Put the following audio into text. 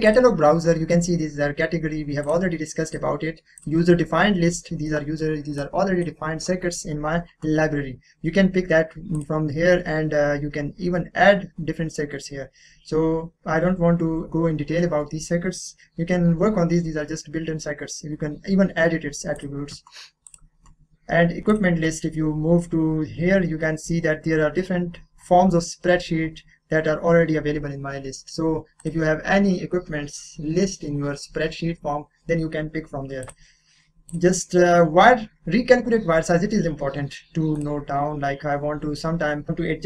Catalog browser, you can see this is our category. We have already discussed about it. User defined list, these are already defined circuits in my library. You can pick that from here, and you can even add different circuits here. So I don't want to go in detail about these circuits. You can work on these are just built-in circuits. You can even edit its attributes. And equipment list, if you move to here, you can see that there are different forms of spreadsheet that are already available in my list. So if you have any equipments list in your spreadsheet form, then you can pick from there. Just recalculate wire size. It is important to note down, like I want to sometime to